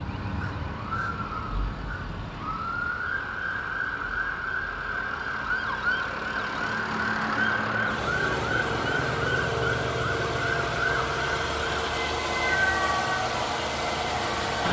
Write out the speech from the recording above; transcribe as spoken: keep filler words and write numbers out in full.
(no speech)